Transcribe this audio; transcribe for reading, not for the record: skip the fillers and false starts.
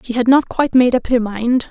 She had not quite made up her mind.